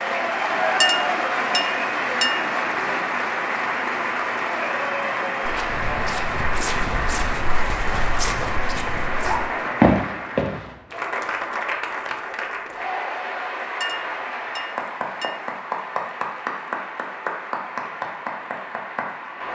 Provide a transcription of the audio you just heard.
(no speech)